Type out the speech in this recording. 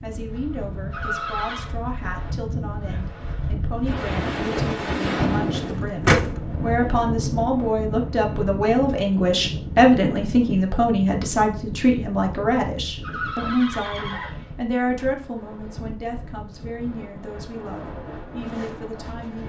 As he leaned over, his broad straw hat tilted on end, and Pony Graham irritatingly munched the brim. Whereupon the small boy looked up with a wail of anguish, evidently thinking the pony had decided to treat him like a radish. Anxiety, and there are dreadful moments when death comes very near those we love, even if for the time being